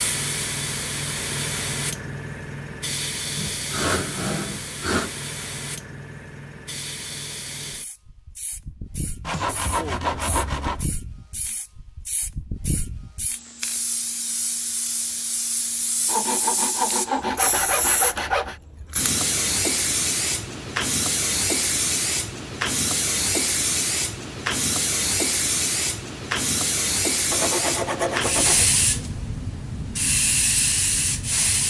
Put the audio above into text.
(no speech)